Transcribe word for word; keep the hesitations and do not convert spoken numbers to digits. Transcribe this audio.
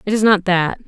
It is not that.